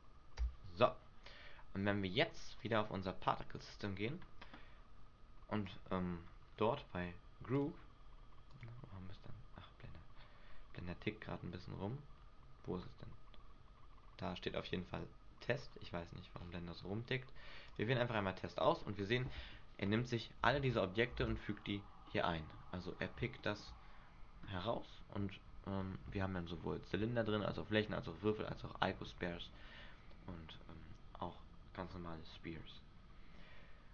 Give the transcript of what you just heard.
So. Und wenn wir jetzt wieder auf unser Particle System gehen und dort bei Group, wo haben wir es dann? Ach, Blender tickt gerade ein bisschen rum. Wo ist es denn? Da steht auf jeden Fall Test. Ich weiß nicht, warum Blender so rumtickt. Wir wählen einfach einmal Test aus und wir sehen, er nimmt sich alle diese Objekte und fügt die hier ein. Also er pickt das heraus und wir haben dann sowohl Zylinder drin, als auch Flächen, als auch Würfel, als auch Icospheres und auch ganz normale Spheres.